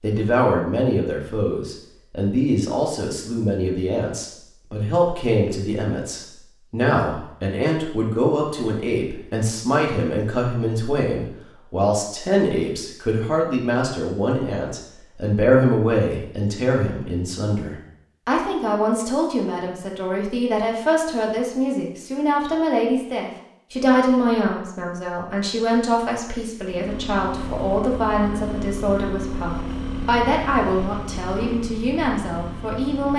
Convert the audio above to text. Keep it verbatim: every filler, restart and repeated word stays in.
They devoured many of their foes, and these also slew many of the ants. But help came to the emmets. Now an ant would go up to an ape and smite him and cut him in twain, whilst ten apes could hardly master one ant, and bear him away and tear him in sunder. "I think I once told you, madam," said Dorothy, "that I first heard this music soon after my lady's death. She died in my arms, mademoiselle, and she went off as peacefully as a child, for all the violence of the disorder was past. By that I will not tell even to you, mademoiselle, for evil